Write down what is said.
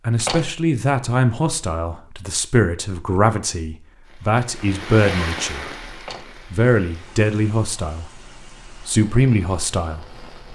and especially that I am hostile to the spirit of gravity. That is bird nature. Verily, deadly hostile, supremely hostile.